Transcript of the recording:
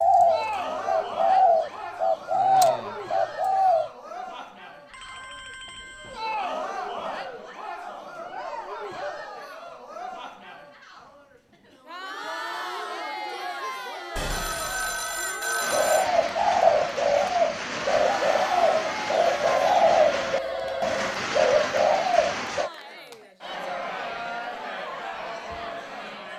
(no speech)